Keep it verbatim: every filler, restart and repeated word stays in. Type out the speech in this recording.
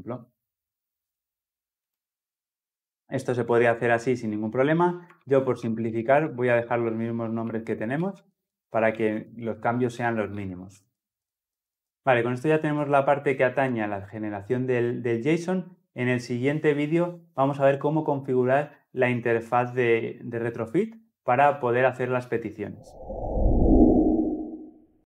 Esto se podría hacer así sin ningún problema. Yo, por simplificar, voy a dejar los mismos nombres que tenemos para que los cambios sean los mínimos. Vale, con esto ya tenemos la parte que atañe a la generación del, del JSON. En el siguiente vídeo vamos a ver cómo configurar la interfaz de, de Retrofit para poder hacer las peticiones.